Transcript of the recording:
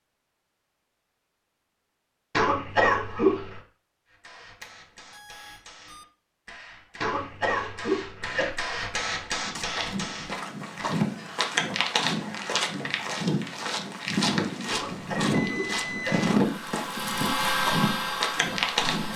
(no speech)